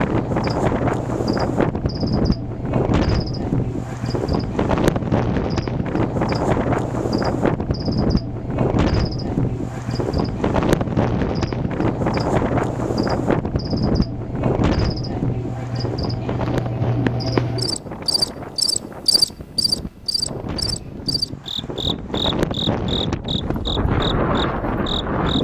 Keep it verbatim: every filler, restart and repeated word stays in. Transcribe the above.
(no speech)